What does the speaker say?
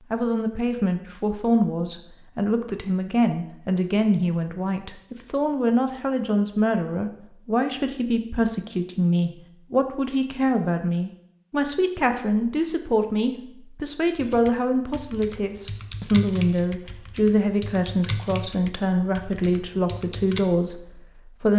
I was on the pavement before Thorn was, and looked at him again, and again he went white. If Thorn were not Hallijohn's murderer, why should he be persecuting me? What would he care about me?" "My sweet Catherine, do support me. Persuade your brother how impossible it is." I fastened the window, drew the heavy curtains across, and turned rapidly to lock the two doors, for there